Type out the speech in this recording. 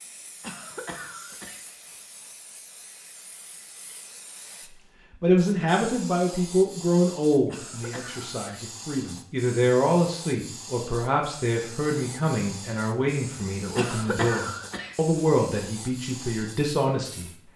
But it was inhabited by people grown old in the exercise of freedom. Either they are all asleep, or perhaps they have heard me coming and are waiting for me to open the door. All the world that he beat you for your dishonesty,